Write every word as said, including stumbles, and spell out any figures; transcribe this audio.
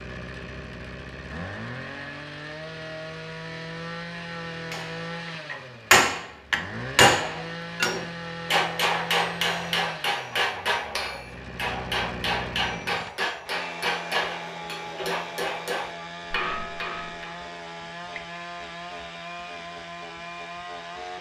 (no speech)